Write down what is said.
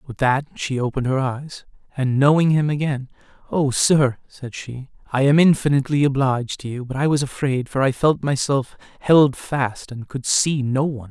With that she opened her eyes, and knowing him again, "Oh, sir," said she, "I am infinitely obliged to you, but I was afraid, for I felt myself held fast, and could see no one."